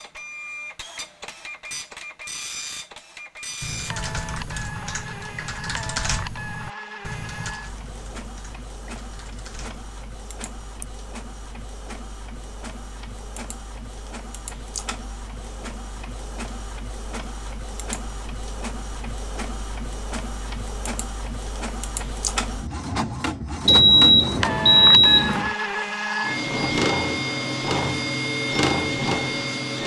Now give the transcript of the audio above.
(no speech)